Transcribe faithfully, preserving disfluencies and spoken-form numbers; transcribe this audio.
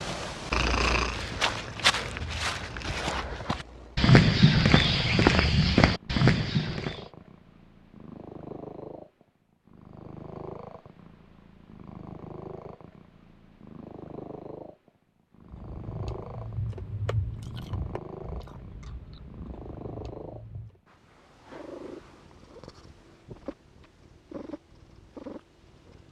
(no speech)